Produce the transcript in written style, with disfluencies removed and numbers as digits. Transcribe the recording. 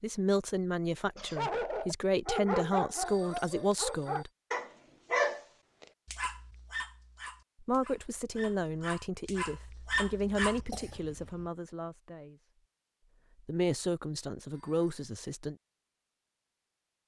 This Milton manufacturer, his great tender heart scorned as it was scorned. Margaret was sitting alone writing to Edith and giving her many particulars of her mother's last days. The mere circumstance of a grocer's assistant